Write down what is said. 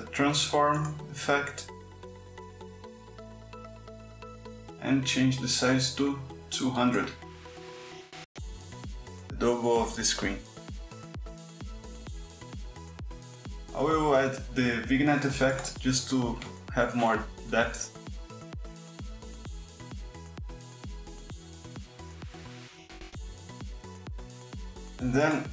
transform effect and change the size to 200, the double of the screen. I will add the vignette effect just to have more depth. And then